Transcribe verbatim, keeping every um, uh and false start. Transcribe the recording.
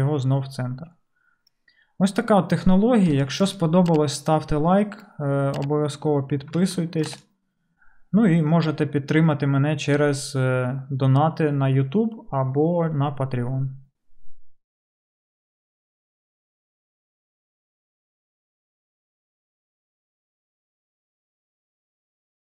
його знов в центр. Ось така от технологія. Якщо сподобалось, ставте лайк, обов'язково підписуйтесь. Ну і можете підтримати мене через донати на YouTube або на Patreon.